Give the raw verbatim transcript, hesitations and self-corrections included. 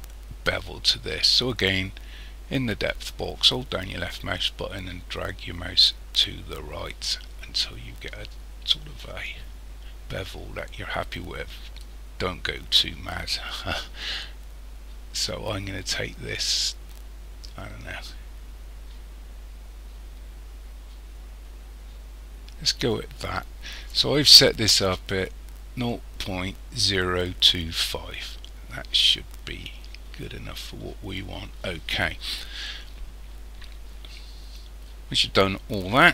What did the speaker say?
bevel to this. So again, in the depth box, hold down your left mouse button and drag your mouse to the right until you get a sort of a bevel that you're happy with. Don't go too mad. So I'm going to take this, I don't know, let's go at that. So I've set this up at zero point zero two five. That should be good enough for what we want. Okay, once you've done all that,